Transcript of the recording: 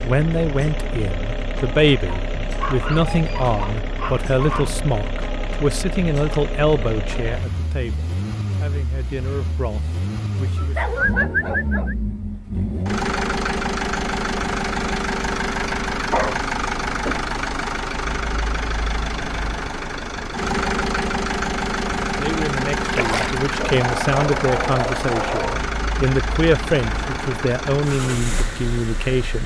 When they went in, the baby, with nothing on but her little smock, was sitting in a little elbow chair at the table, having her dinner of broth, which she was... which came the sound of their conversation in the queer French which was their only means of communication.